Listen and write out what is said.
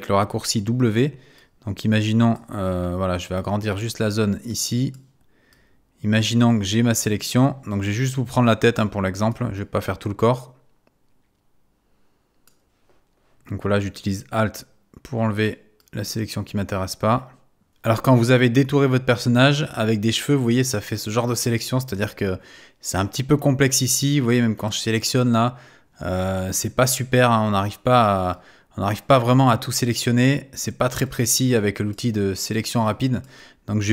le raccourci W. Donc imaginons, voilà, je vais agrandir juste la zone ici. Imaginons que j'ai ma sélection. Donc je vais juste vous prendre la tête pour l'exemple. Je ne vais pas faire tout le corps. Donc voilà, j'utilise Alt pour enlever la sélection qui ne m'intéresse pas. Alors quand vous avez détouré votre personnage avec des cheveux, vous voyez, ça fait ce genre de sélection. C'est-à-dire que c'est un petit peu complexe ici. Vous voyez, même quand je sélectionne là, c'est pas super. On n'arrive pas vraiment à tout sélectionner. C'est pas très précis avec l'outil de sélection rapide. Donc